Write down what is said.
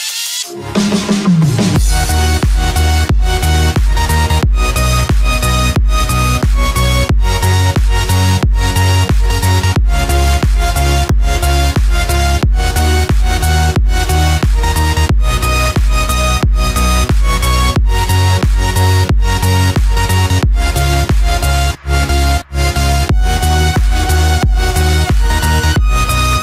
(no speech)